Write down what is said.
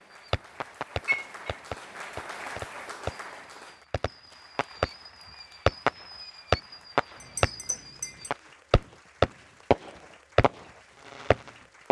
(no speech)